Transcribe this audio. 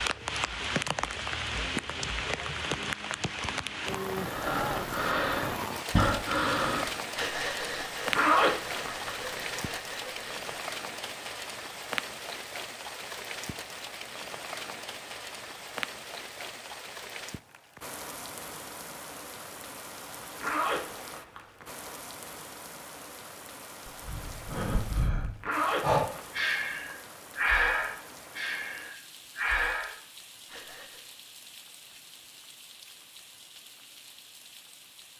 (no speech)